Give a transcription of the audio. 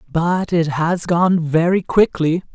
But it has gone very quickly.